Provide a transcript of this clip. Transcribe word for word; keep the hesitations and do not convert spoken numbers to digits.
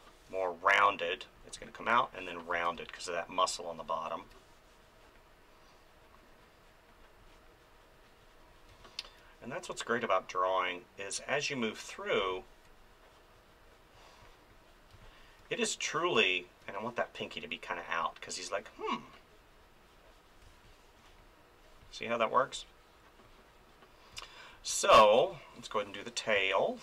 more rounded. It's going to come out and then rounded because of that muscle on the bottom. And that's what's great about drawing, is as you move through, it is truly, and I want that pinky to be kind of out because he's like, hmm. See how that works? So let's go ahead and do the tail.